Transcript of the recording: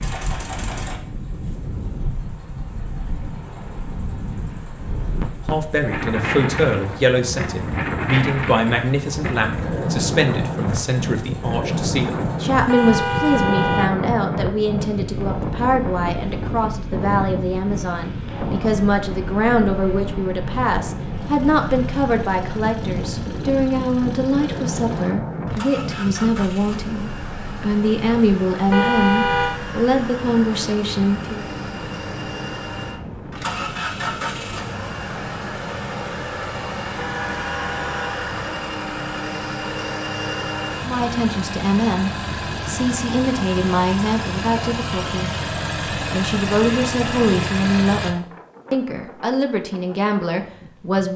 Half buried in a fauteuil of yellow satin, reading by a magnificent lamp suspended from the centre of the arched ceiling. Chapman was pleased when he found out that we intended to go up the Paraguay and across into the valley of the Amazon, because much of the ground over which we were to pass had not been covered by collectors. During our delightful supper, wit was never wanting, and the amiable M.M. led the conversation to... my attentions to M.M., Cece imitated my example without difficulty, and she devoted herself wholly to her new lover. Thinker, a libertine and gambler, was